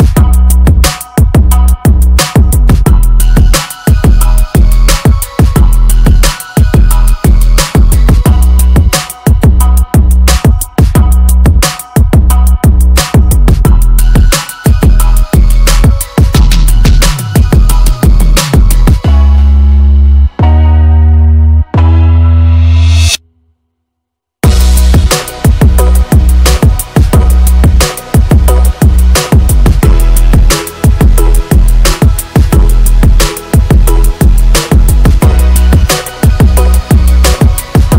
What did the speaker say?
(no speech)